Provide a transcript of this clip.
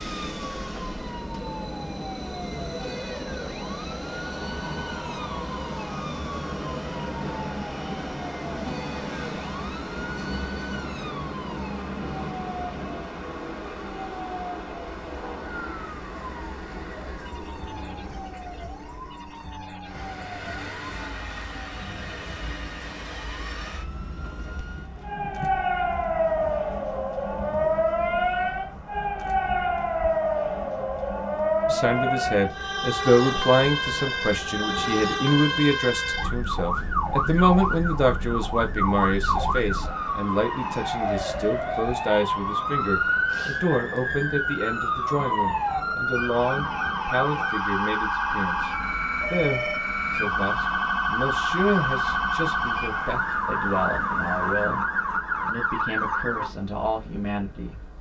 Sand with his head, as though replying to some question which he had inwardly addressed to himself. At the moment when the doctor was wiping Marius' face, and lightly touching his still closed eyes with his finger, the door opened at the end of the drawing room, and a long, pallid figure made its appearance. "There," said Basque, "Monsieur has just been perfect." "They dwell in our will, and it became a curse unto all humanity.